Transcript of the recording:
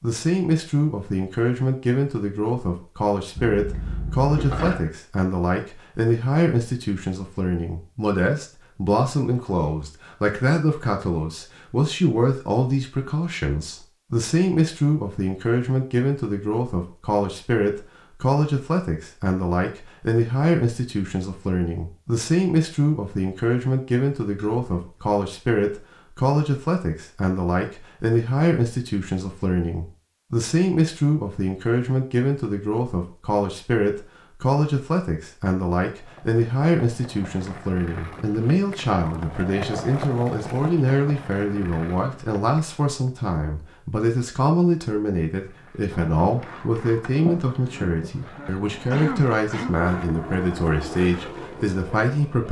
The same is true of the encouragement given to the growth of college spirit, college athletics, and the like in the higher institutions of learning. Modeste blossomed enclosed, like that of Catullus. Was she worth all these precautions? The same is true of the encouragement given to the growth of college spirit, college athletics, and the like in the higher institutions of learning. The same is true of the encouragement given to the growth of college spirit, college athletics, and the like in the higher institutions of learning. The same is true of the encouragement given to the growth of college spirit, college athletics, and the like in the higher institutions of learning. In the male child, the predaceous interval is ordinarily fairly well-marked and lasts for some time, but it is commonly terminated, if at all, with the attainment of maturity, which characterizes man in the predatory stage, is the fighting